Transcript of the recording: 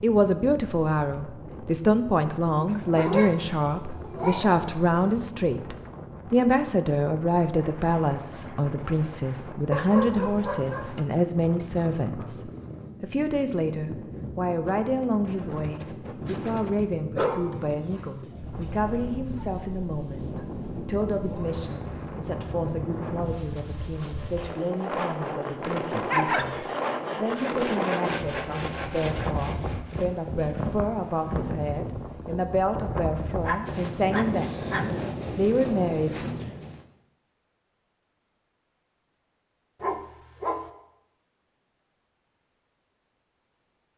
It was a beautiful arrow, the stone point long, slender, and sharp, the shaft round and straight. The ambassador arrived at the palace of the Princess with 100 horses and as many servants. A few days later, while riding along his way, he saw a raven pursued by an eagle. Recovering himself in a moment, he told of his mission and set forth the good qualities of the king in such glowing terms that the princess listened. Then he put on a necklace of bear claws, a band of bear fur about his head, and a belt of bear fur, and sang and danced. They were married.